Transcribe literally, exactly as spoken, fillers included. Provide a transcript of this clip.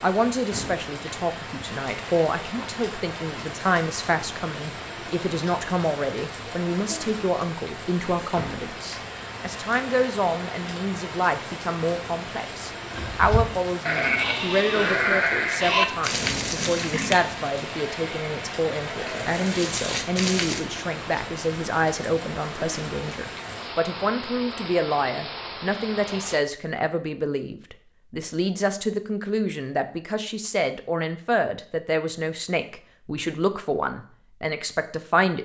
I wanted especially to talk with you tonight, for I cannot help thinking that the time is fast coming, if it has not come already, when we must take your uncle into our confidence. As time goes on and means of life become more complex, power follows money. He read it over carefully several times before he was satisfied that he had taken in its full import. Adam did so, and immediately shrank back as though his eyes had opened on pressing danger. But if one prove to be a liar, nothing that he says can ever be believed. This leads us to the conclusion that because she said or inferred that there was no snake, we should look for one, and expect to find it.